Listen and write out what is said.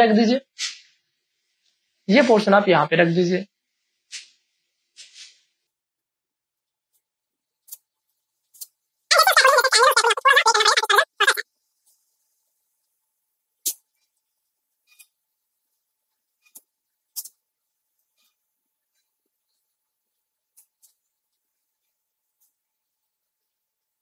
रख दीजिए, ये पोर्शन आप यहाँ पे रख दीजिए।